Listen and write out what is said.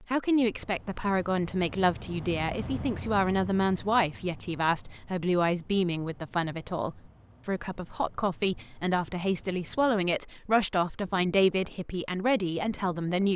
How can you expect the paragon to make love to you, dear, if he thinks you are another man's wife? Yetive asked, her blue eyes beaming with the fun of it all. For a cup of hot coffee, and after hastily swallowing it, rushed off to find David, Hippie and Reddy and tell them the news.